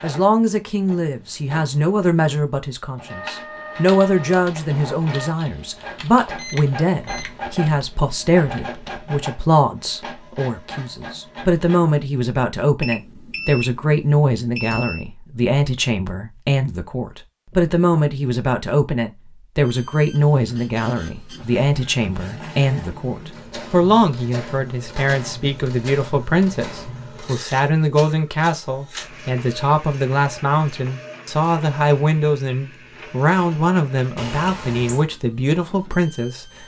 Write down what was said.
As long as a king lives, he has no other measure but his conscience, no other judge than his own desires. But when dead, he has posterity, which applauds or accuses. But at the moment he was about to open it, there was a great noise in the gallery, the antechamber, and the court. But at the moment he was about to open it, there was a great noise in the gallery, the antechamber, and the court. For long he had heard his parents speak of the beautiful princess, who sat in the golden castle, and at the top of the glass mountain, saw the high windows, and round one of them a balcony in which the beautiful princess